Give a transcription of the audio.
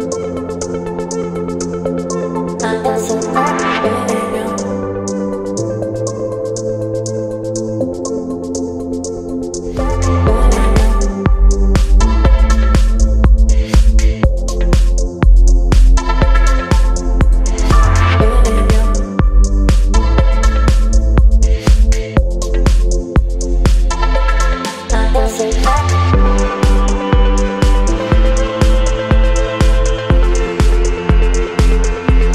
(no speech)